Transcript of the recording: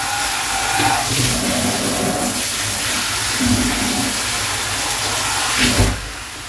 (no speech)